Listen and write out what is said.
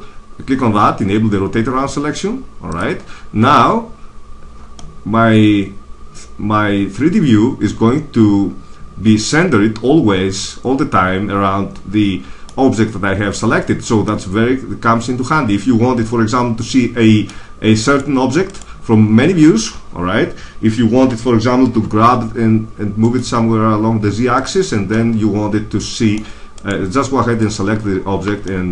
Click on that, enable the rotate around selection. Alright, now my 3D view is going to be centered always, all the time, around the object that I have selected. So that's it comes into handy if you wanted, for example, to see a certain object from many views. Alright, if you wanted, for example, to grab and move it somewhere along the Z-axis, and then you wanted to see, just go ahead and select the object and